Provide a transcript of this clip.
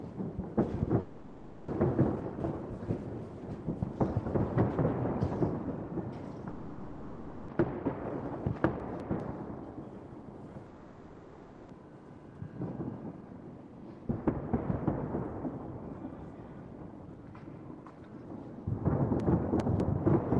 (no speech)